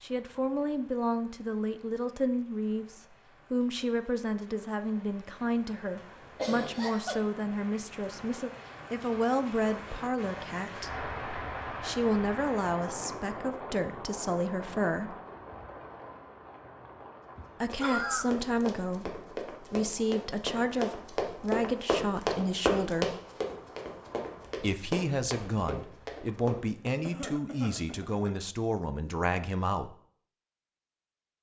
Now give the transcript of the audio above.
She had formerly belonged to the late Lyttelton Reeves, whom she represented as having been kind to her, much more so than her mistress, If a well-bred parlour cat, she will never allow a speck of dirt to sully her fur. A cat, some time ago, received a charge of ragged shot in his shoulder. If he has a gun, it won't be any too easy to go in the storeroom and drag him out.